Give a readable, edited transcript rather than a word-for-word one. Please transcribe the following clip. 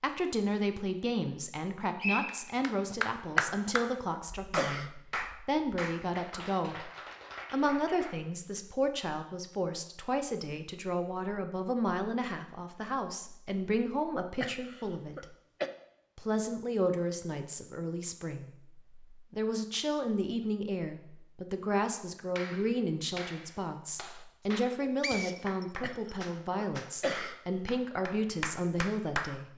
After dinner, they played games and cracked nuts and roasted apples until the clock struck 9. Then Birdie got up to go. Among other things, this poor child was forced twice a day to draw water above 1.5 miles off the house and bring home a pitcher full of it. Pleasantly odorous nights of early spring. There was a chill in the evening air, but the grass was growing green in sheltered spots, and Geoffrey Miller had found purple-petaled violets and pink arbutus on the hill that day.